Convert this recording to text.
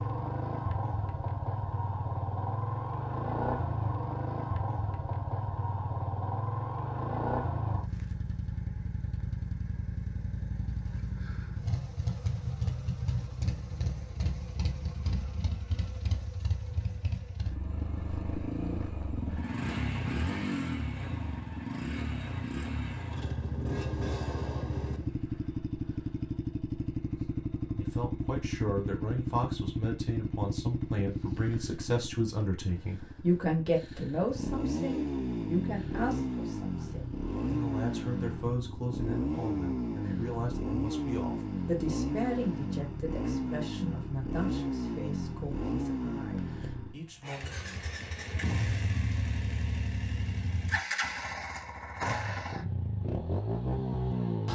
He felt quite sure that Running Fox was meditating upon some plan for bringing success to his undertaking. You can get to know something, you can ask for something. Then the lads heard their foes closing in upon them, and they realized that they must be off. The despairing, dejected expression of Natasha's face caught his eye. Each moment...